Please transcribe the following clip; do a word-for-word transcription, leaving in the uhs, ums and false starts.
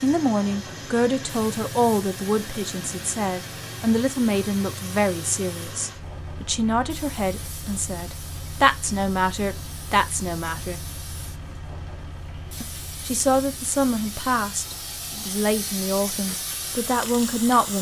In the morning, Gerda told her all that the wood pigeons had said, and the little maiden looked very serious. But she nodded her head and said, "That's no matter, that's no matter." She saw that the summer had passed. It was late in the autumn, but that one could not run